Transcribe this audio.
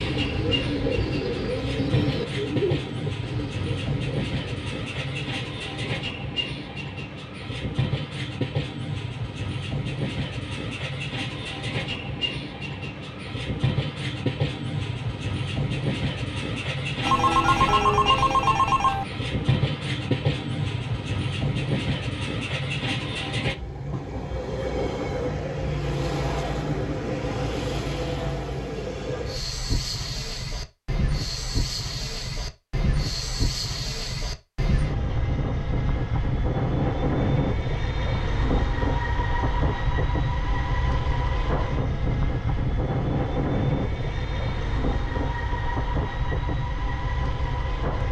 (no speech)